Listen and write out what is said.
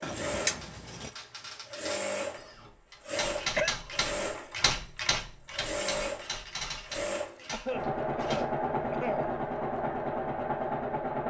(no speech)